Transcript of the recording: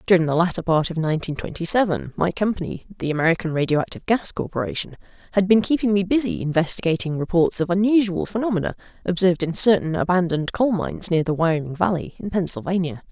During the latter part of 1927, my company, the American Radioactive Gas Corporation, had been keeping me busy investigating reports of unusual phenomena observed in certain abandoned coal mines near the Wyoming Valley in Pennsylvania.